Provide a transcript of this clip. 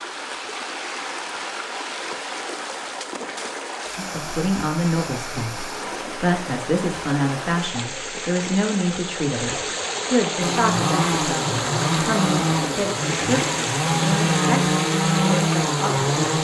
of putting on the noble stuff. But as this is fun out of fashion, there is no need to treat it. Good to talk about yourself. Something to get